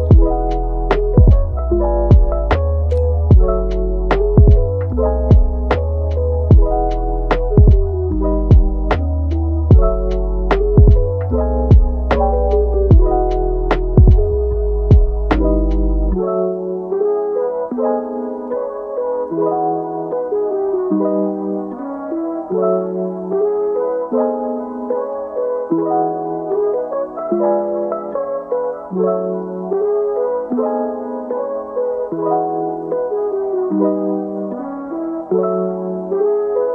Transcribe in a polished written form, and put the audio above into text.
(no speech)